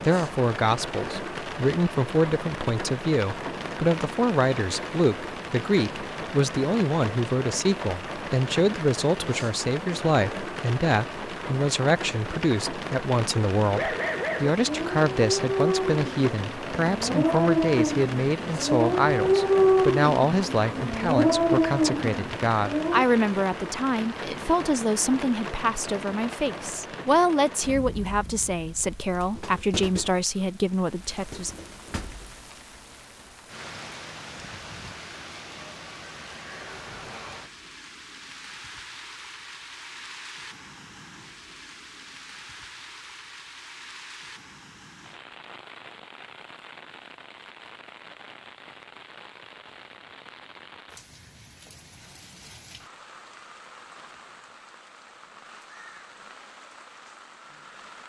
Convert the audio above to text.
There are 4 Gospels, written from 4 different points of view, but of the 4 writers, Luke, the Greek, was the only one who wrote a sequel, and showed the results which our Savior's life, and death, and resurrection produced at once in the world. The artist who carved this had once been a heathen. Perhaps in former days he had made and sold idols, but now all his life and talents were consecrated to God. I remember at the time, it felt as though something had passed over my face. "Well, let's hear what you have to say," said Carol, after James Darcy had given what the text was.